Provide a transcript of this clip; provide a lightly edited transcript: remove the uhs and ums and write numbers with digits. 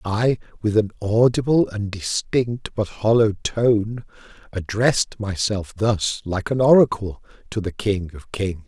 I, with an audible and distinct but hollow tone, addressed myself thus like an oracle to the King of Kings.